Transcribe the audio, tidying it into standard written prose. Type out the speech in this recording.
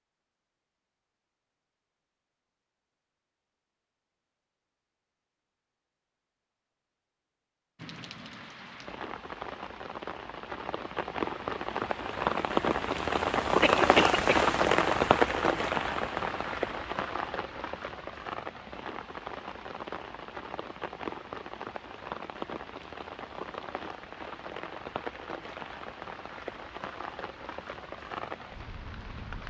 (no speech)